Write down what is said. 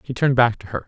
He turned back to her.